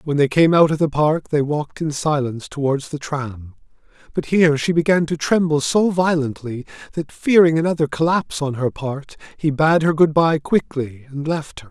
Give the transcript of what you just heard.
When they came out of the park, they walked in silence towards the tram. But here she began to tremble so violently that, fearing another collapse on her part, he bade her good-bye quickly and left her.